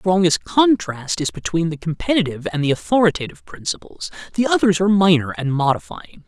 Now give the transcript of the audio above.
strongest contrast is between the competitive and the authoritative principles. The others are minor and modifying.